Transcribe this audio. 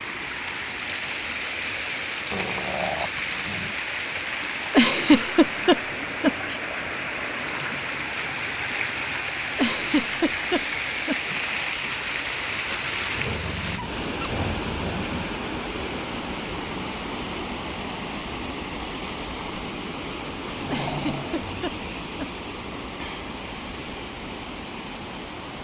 (no speech)